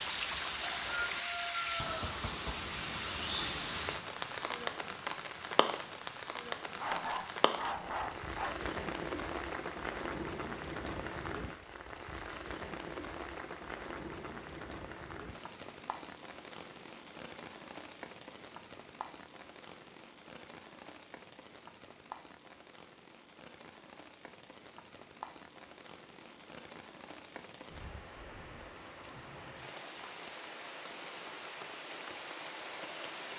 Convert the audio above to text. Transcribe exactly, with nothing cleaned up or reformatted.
(no speech)